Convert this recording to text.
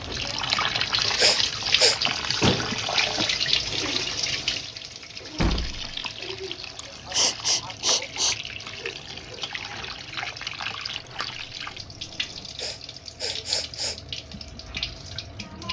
(no speech)